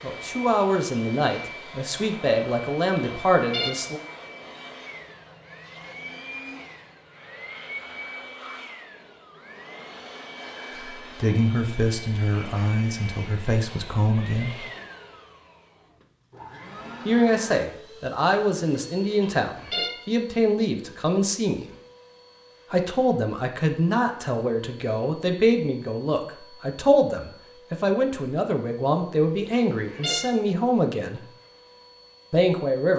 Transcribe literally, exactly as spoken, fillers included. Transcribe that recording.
About two hours in the night, my sweet babe like a lamb departed the slaughter. Digging her fist into her eyes until her face was calm again. Hearing I say that I was in this Indian town, he obtained leave to come and see me. I told them I could not tell where to go. They bade me go look. I told them, if I went to another wigwam they would be angry, and send me home again. Banquang River.